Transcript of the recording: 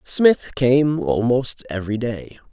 Smith came almost every day.